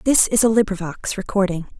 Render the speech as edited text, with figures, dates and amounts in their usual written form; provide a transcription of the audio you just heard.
This is a LibriVox recording.